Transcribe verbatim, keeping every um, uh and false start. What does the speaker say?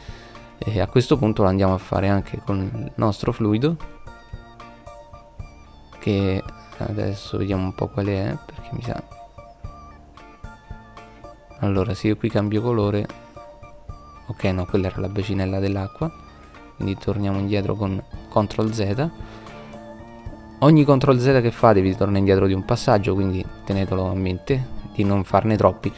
E a questo punto lo andiamo a fare anche con il nostro fluido, che adesso vediamo un po' quale è, perché mi sa... Allora, se io qui cambio colore, ok, no, quella era la bacinella dell'acqua, quindi torniamo indietro con control Z. Ogni control Z che fate vi torna indietro di un passaggio, quindi tenetelo a mente di non farne troppi.